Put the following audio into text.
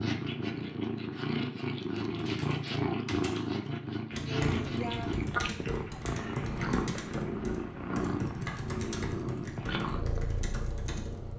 Yeah.